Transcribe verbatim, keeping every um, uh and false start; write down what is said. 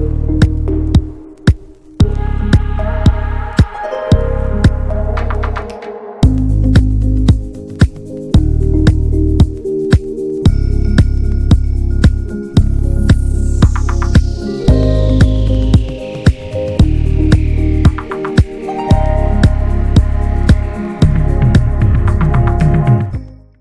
(no speech)